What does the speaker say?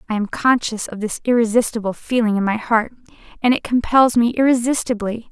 I am conscious of this irresistible feeling in my heart, and it compels me irresistibly